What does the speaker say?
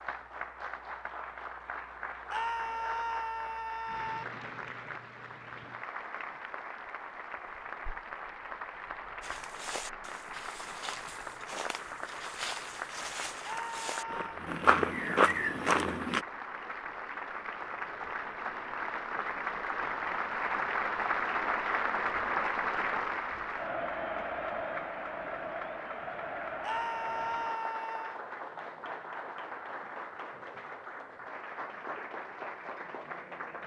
(no speech)